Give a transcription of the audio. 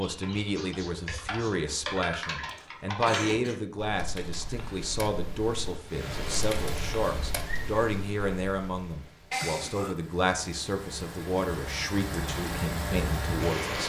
Almost immediately there was a furious splashing, and by the aid of the glass I distinctly saw the dorsal fins of several sharks darting here and there among them, whilst over the glassy surface of the water a shriek or two came faintly towards us.